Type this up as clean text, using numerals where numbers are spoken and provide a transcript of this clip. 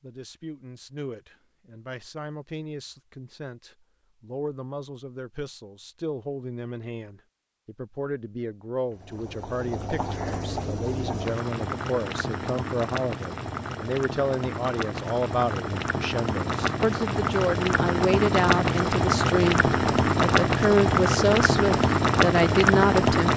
The disputants knew it, and by simultaneous consent lowered the muzzles of their pistols, still holding them in hand. It purported to be a grove to which a party of picnickers, the ladies and gentlemen of the chorus, had come for a holiday, and they were telling the audience all about it in crescendos. Words of the Jordan, I waded out into the stream, but the current was so swift that I did not attempt